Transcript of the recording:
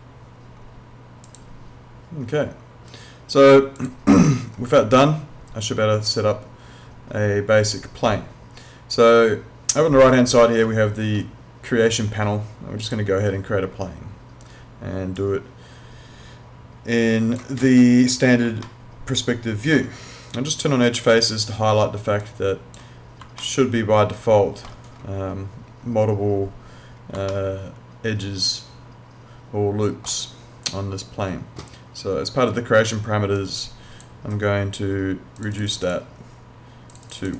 Okay, so with that done, I should be able to set up a basic plane. So over on the right hand side here we have the creation panel. We're just going to go ahead and create a plane and do it in the standard perspective view. I'll just turn on edge faces to highlight the fact that should be by default multiple edges or loops on this plane. So as part of the creation parameters, I'm going to reduce that to